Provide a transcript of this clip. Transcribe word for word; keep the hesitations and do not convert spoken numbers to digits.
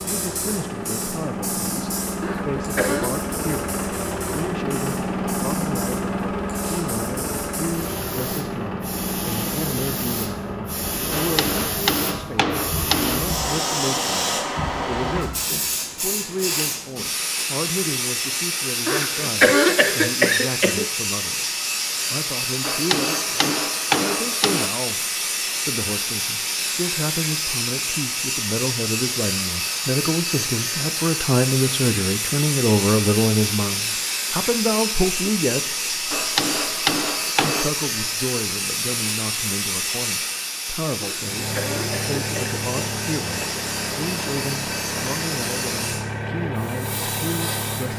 We get finished with this horrible piece. The faces of large cubes, green shading, rock and light, green water, green versus black, and an animated view uniform. The word space, most resolution. It was it. twenty-three against four. Hard hitting was the feature of his own style, and he exacted it from others. I thought him too late. I think so now, said the horse person, still tapping his prominent teeth with the metal head of his riding whip. Medical assistant sat for a time in the surgery, turning it over a little in his mind. Happen thou pulled me yet? He chuckled with joy when the dummy knocked him into a corner. Powerful face, face like a boss hero, clean shaven, long eyed, keen eyes, keen, just